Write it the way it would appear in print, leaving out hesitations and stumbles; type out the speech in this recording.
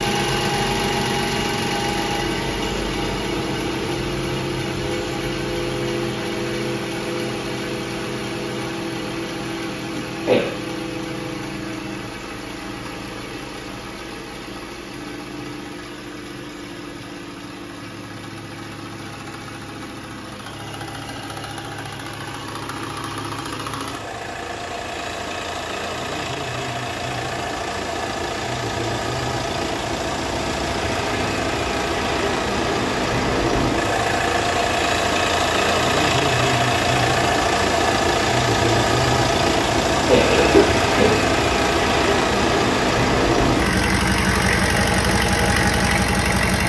(no speech)